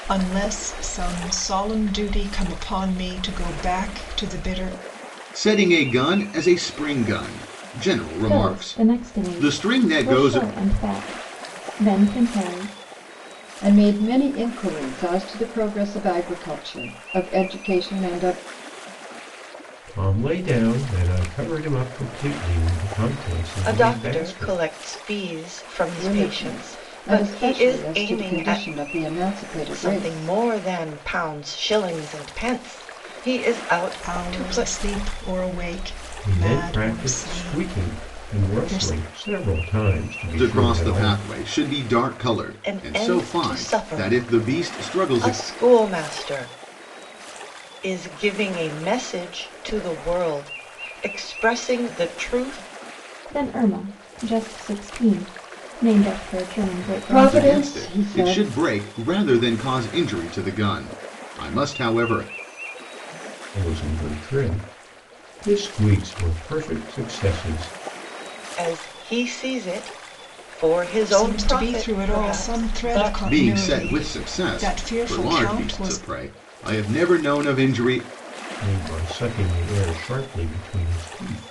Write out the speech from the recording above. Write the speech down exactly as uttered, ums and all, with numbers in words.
unless some solemn duty come upon me to go back to the bitter. Setting a gun as a spring gun. General remarks. The string that goes short and fat. Men can carry. I made many inquiries as to the progress of agriculture, of education, and of... Tom lay down, and I covered him up completely with the contents of the basket. A doctor collects fees from his patients, but he is aiming at something more than pounds, shillings, and pence. He is out hours asleep or awake. He then practiced squeaking and rustling several times to be to cross the pathway should be dark colored and, and so fine that if the beast struggles... A schoolmaster is giving a message to the world, expressing the truth. Then Irma, just sixteen, named after a German great Providence, it, it should break rather than cause injury to the gun. I must, however... I was in good trim. His squeaks were perfect successes. As he sees it, for his own profit, to be through it all some thread of continuity. Being set with success that fearful for large beasts was... of prey, I have never known of injury made by sucking the air sharply between his teeth.